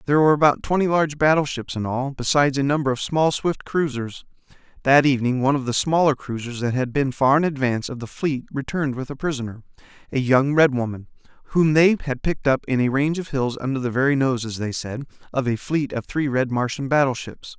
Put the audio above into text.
There were about 20 large battleships in all, besides a number of small swift cruisers. That evening, one of the smaller cruisers that had been far in advance of the fleet returned with a prisoner, a young red woman, whom they had picked up in a range of hills under the very nose, as they said, of a fleet of 3 red Martian battleships.